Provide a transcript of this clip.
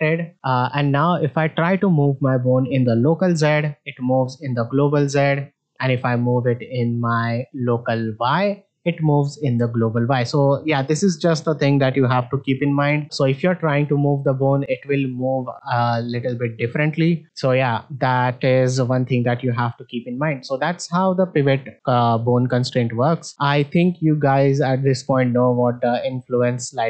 selected, and now if I try to move my bone in the local Z, it moves in the global Z, and if I move it in my local Y, it moves in the global Y. So yeah, this is just the thing that you have to keep in mind. So if you're trying to move the bone, it will move a little bit differently. So yeah, that is one thing that you have to keep in mind. So that's how the pivot bone constraint works. I think you guys at this point know what the influence sliding